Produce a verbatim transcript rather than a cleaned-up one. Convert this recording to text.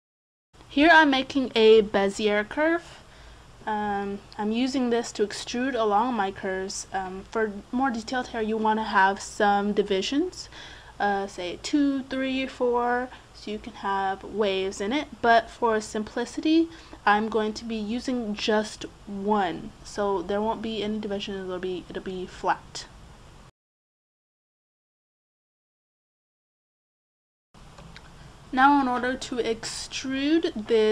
Here I'm making a Bezier curve. Um, I'm using this to extrude along my curves. Um, for more detailed hair, you want to have some divisions, uh, say two, three, four, so you can have waves in it. But for simplicity, I'm going to be using just one, so there won't be any divisions. It'll be it'll be flat. Now, in order to extrude this